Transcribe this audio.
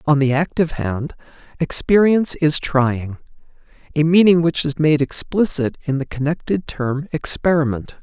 On the active hand, experience is trying, a meaning which is made explicit in the connected term experiment.